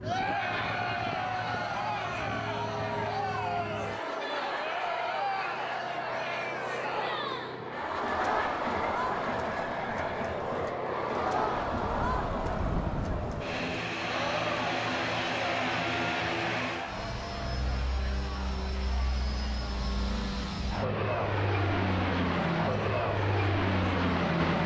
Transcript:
(no speech)